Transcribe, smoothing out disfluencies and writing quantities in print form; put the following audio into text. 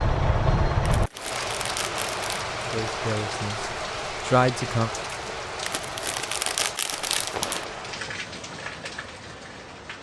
carelessness tried to come.